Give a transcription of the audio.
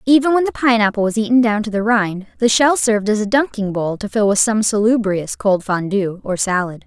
Even when the pineapple was eaten down to the rind, the shell served as a dunking bowl to fill with some salubrious cold fondue or salad.